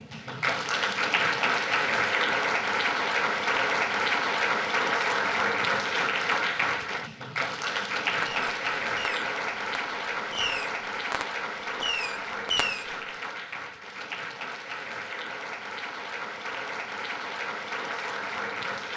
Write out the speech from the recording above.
(no speech)